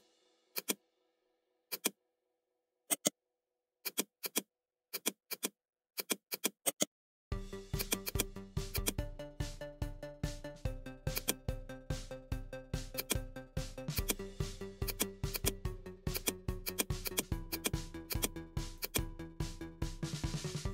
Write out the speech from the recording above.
(no speech)